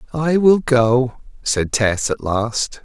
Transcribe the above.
"I will go," said Tess at last.